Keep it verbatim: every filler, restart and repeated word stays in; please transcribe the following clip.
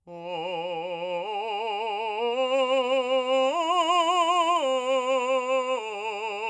(no speech)